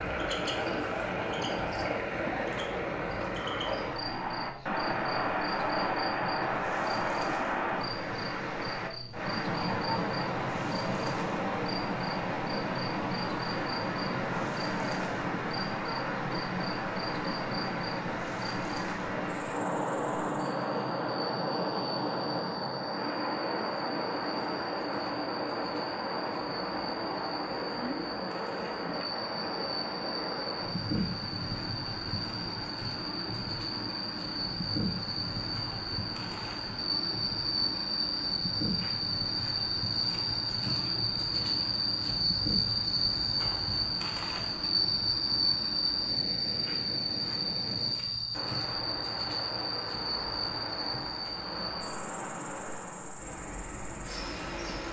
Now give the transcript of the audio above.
(no speech)